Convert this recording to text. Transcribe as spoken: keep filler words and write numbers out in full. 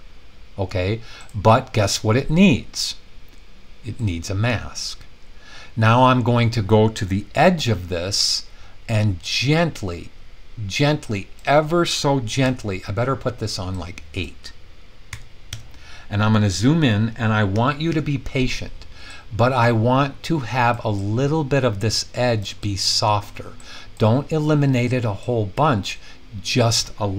Okay, but guess what it needs? It needs a mask. Now I'm going to go to the edge of this and gently, gently, ever so gently, I better put this on like eight. And I'm going to zoom in, and I want you to be patient, but I want to have a little bit of this edge be softer. Don't eliminate it a whole bunch, just a